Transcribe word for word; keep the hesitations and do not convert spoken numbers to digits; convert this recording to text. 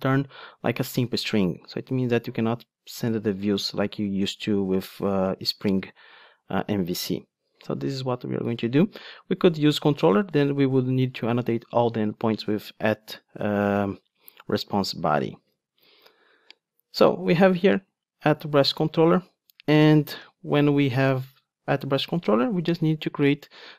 turned like a simple string. So it means that you cannot send the views like you used to with uh, Spring uh, M V C. So this is what we are going to do. We could use controller, then we would need to annotate all the endpoints with at um, response body. So we have here at REST controller, and when we have at REST controller, we just need to create